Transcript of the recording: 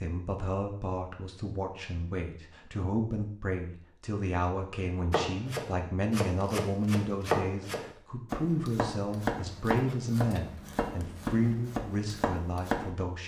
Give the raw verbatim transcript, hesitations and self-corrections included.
But her part was to watch and wait, to hope and pray, till the hour came when she, like many another woman in those days, could prove herself as brave as a man and freely risk her life for those she